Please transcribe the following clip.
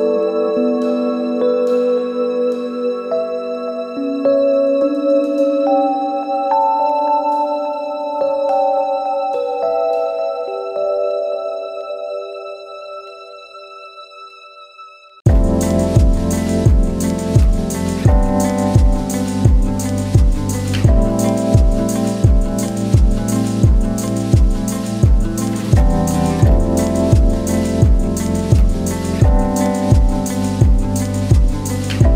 (no speech)